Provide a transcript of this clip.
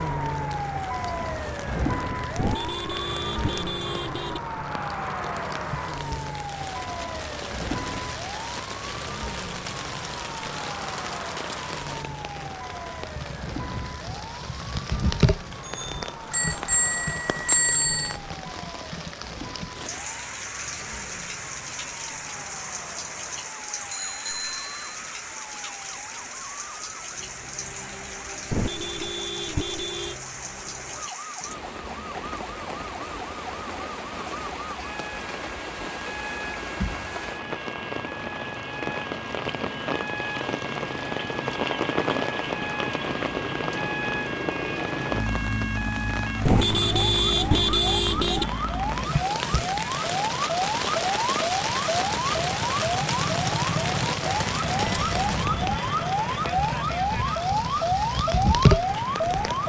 (no speech)